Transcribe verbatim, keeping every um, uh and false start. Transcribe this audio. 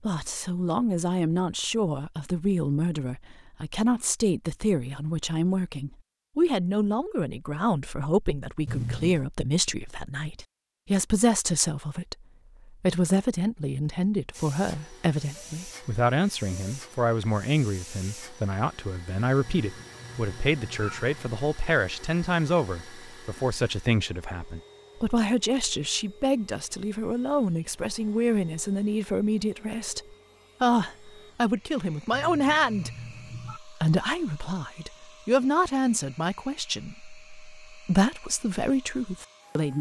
But so long as I am not sure of the real murderer, I cannot state the theory on which I am working." "We had no longer any ground for hoping that we could clear up the mystery of that night." "He has possessed herself of it. It was evidently intended for her, evidently." Without answering him, for I was more angry with him than I ought to have been, I repeated, "Would have paid the church rate for the whole parish ten times over, before such a thing should have happened." But by her gestures she begged us to leave her alone, expressing weariness and the need for immediate rest. "Ah, I would kill him with my own hand!" And I replied, "You have not answered my question." That was the very truth.